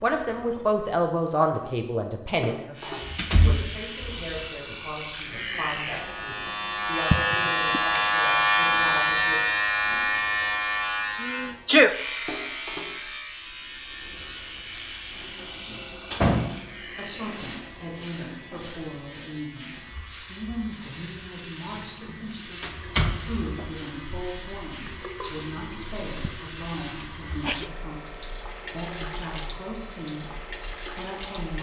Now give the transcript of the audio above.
One of them, with both elbows on the table and a pen in her hand, was tracing characters upon a sheet of fine white paper. The other, seated upon a chair, was loud with "Chew!" A serpent had entered her coral Eden. Even the green-eyed monster beaster, who was in full swing, would not spare a bone of Mr. Punch. At its close fingers, and a tame